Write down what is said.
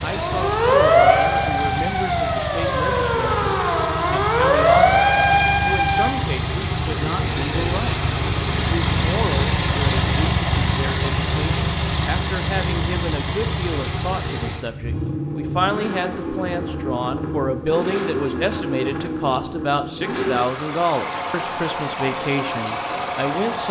I saw four who were members of the state legislature and county office, who in some cases could not read or write, whose morals were weak in their education. After having given a good deal of thought to the subject, we finally had the plans drawn for a building that was estimated to cost about $6,000. First Christmas vacation, I went